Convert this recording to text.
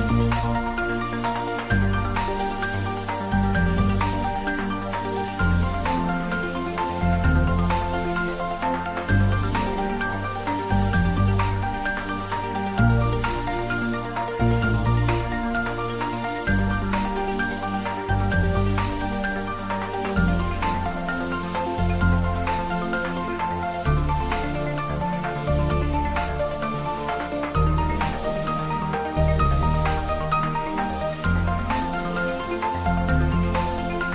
(no speech)